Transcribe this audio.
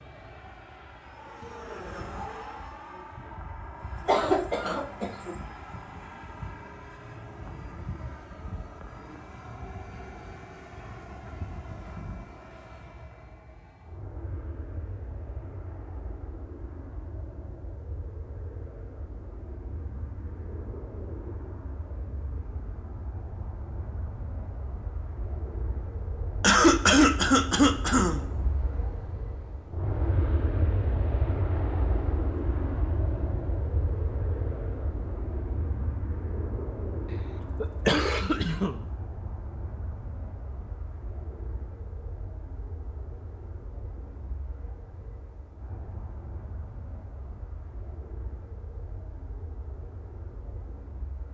(no speech)